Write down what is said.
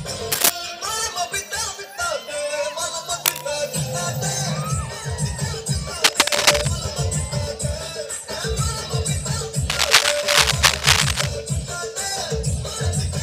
(no speech)